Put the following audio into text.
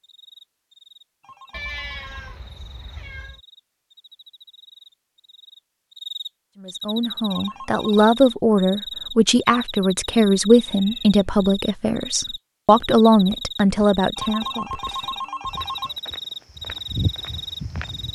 His own home, that love of order which he afterwards carries with him into public affairs. Walked along it until about 10 o'clock.